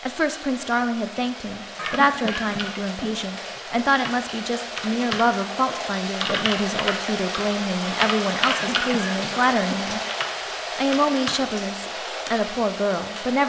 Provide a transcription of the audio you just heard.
At first Prince Darling had thanked him, but after a time he grew impatient, and thought it must be just mere love of fault-finding that made his old tutor blame him when everyone else was praising and flattering him. I am only a shepherdess, and a poor girl, but never